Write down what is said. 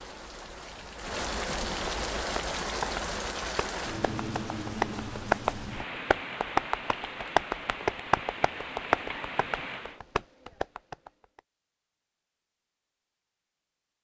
(no speech)